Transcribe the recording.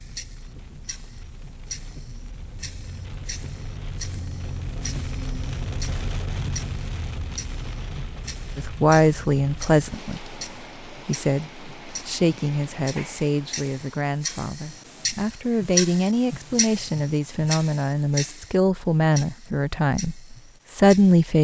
Wisely and pleasantly, he said, shaking his head as sagely as a grandfather. After evading any explanation of these phenomena in the most skillful manner for a time, suddenly